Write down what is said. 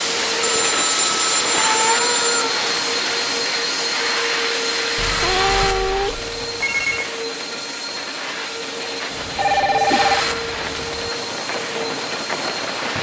(no speech)